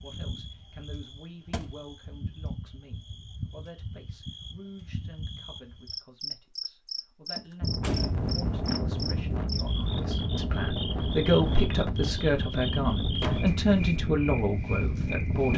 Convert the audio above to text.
What else can those wavy, well-combed locks mean? Or that face, rouged and covered with cosmetics? Or that languid, wanton expression in your eyes? The girl picked up the skirt of her garment and turned into a laurel grove that brought